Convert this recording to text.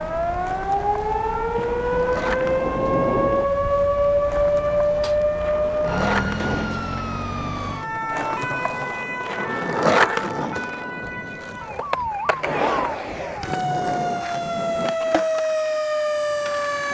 (no speech)